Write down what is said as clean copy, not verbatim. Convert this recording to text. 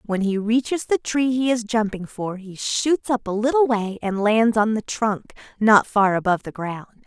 When he reaches the tree he is jumping for, he shoots up a little way and lands on the trunk, not far above the ground.